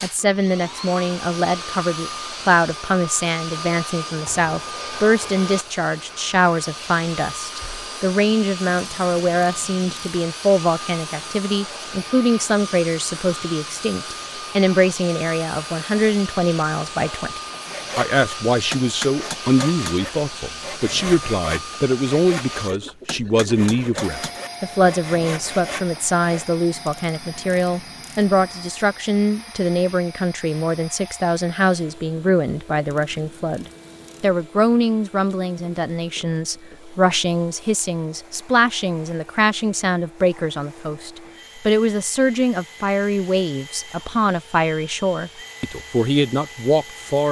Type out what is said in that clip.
At 7 the next morning, a lead-covered cloud of pumice sand advancing from the south burst and discharged showers of fine dust. The range of Mount Tarawera seemed to be in full volcanic activity, including some craters supposed to be extinct, and embracing an area of 120 miles by 20. I asked why she was so unusually thoughtful, but she replied that it was only because she was in need of rest. The floods of rain swept from its sides the loose volcanic material and brought destruction to the neighboring country, more than 6,000 houses being ruined by the rushing flood. There were groanings, rumblings, and detonations, rushings, hissings, splashings, and the crashing sound of breakers on the coast. But it was the surging of fiery waves upon a fiery shore. For he had not walked far